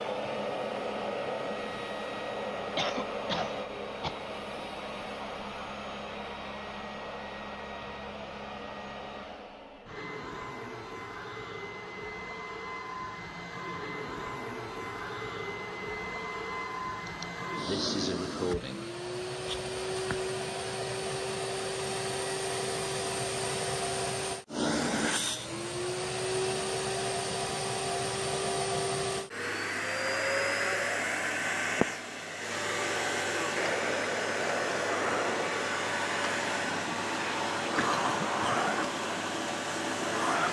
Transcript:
This is a recording.